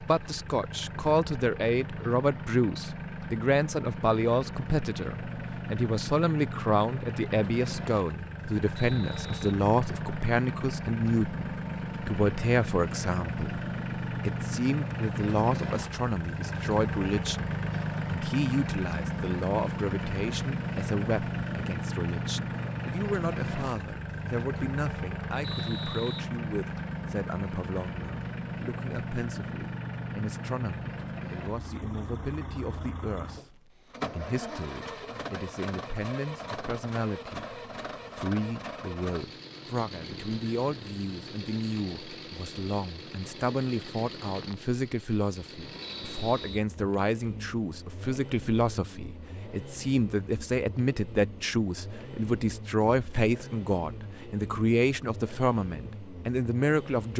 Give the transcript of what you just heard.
But the Scotch called to their aid Robert Bruce, the grandson of Baliol's competitor, and he was solemnly crowned at the Abbey of Scone. To the defenders of the laws of Copernicus and Newton, to Voltaire for example, it seemed that the laws of astronomy destroyed religion, and he utilized the law of gravitation as a weapon against religion. "If you were not a father, there would be nothing I could reproach you with," said Anna Pavlovna, looking up pensively. "In astronomy it was the immovability of the earth; in history it is the independence of personality, free will." Struggle between the old views and the new was long and stubbornly fought out in physical philosophy. Fought against the rising truths of physical philosophy. It seemed that if they admitted that truth, it would destroy faith in God, in the creation of the firmament, and in the miracle of